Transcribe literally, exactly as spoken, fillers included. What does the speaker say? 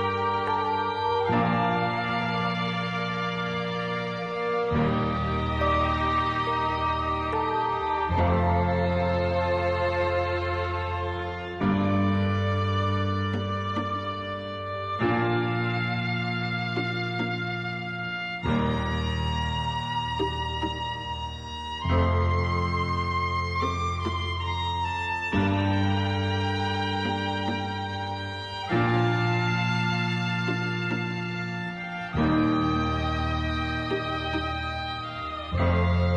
(no speech)